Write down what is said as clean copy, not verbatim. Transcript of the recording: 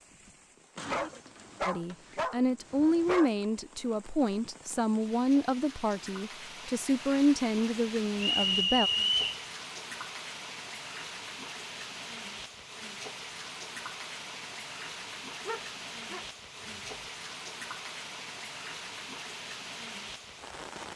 And it only remained to appoint some one of the party to superintend the ringing of the bell.